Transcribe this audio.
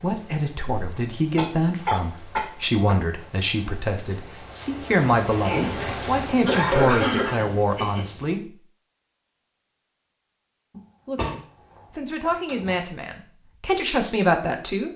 What editorial did he get that from? She wondered as she protested. See here, my beloved, why can't you Tories declare war honestly? Look, since we're talking as man to man, can't you trust me about that too?